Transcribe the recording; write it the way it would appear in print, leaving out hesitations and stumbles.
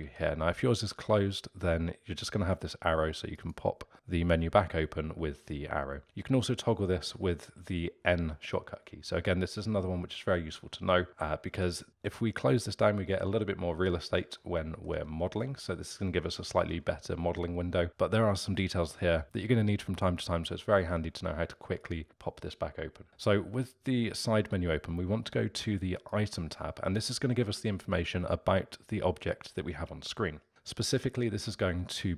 here. Now, if yours is closed, then you're just going to have this arrow, so you can pop the menu back open with the arrow. You can also toggle this with the N shortcut key. So again, this is another one which is very useful to know because if we close this down, we get a little bit more real estate when we're modeling. So this is going to give us a slightly better modeling window, but there are some details here that you're going to need from time to time. So it's very handy to know how to quickly pop this back open. So with the side menu open, we want to go to the item tab, and this is going to give us the information about the object that we have on screen. Specifically, this is going to